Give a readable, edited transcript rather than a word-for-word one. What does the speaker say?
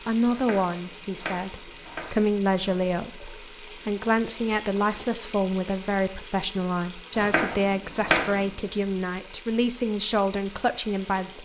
"Another one," he said, coming leisurely up, and glancing at the lifeless form with a very professional eye, shouted the exasperated young knight, releasing his shoulder and clutching him by the throat.